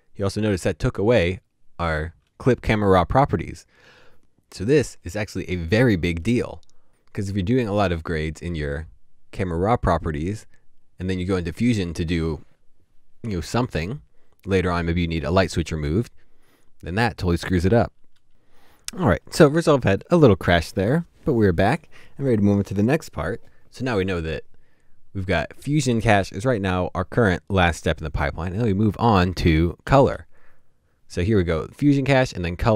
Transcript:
You also notice that took away our clip camera raw properties. So this is actually a very big deal, because if you're doing a lot of grades in your camera raw properties and then you go into Fusion to do something later on, maybe you need a light switch removed, then that totally screws it up. Alright, so Resolve had a little crash there, but we're back and ready to move on to the next part. So now we know that we've got Fusion Cache is right now our current last step in the pipeline, and then we move on to color. So here we go, Fusion Cache and then color.